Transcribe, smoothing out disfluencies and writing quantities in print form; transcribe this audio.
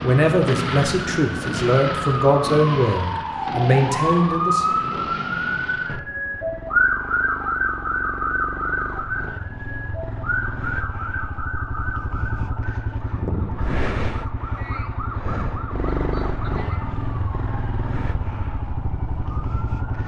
Whenever this blessed truth is learnt from God's own word and maintained in the soul,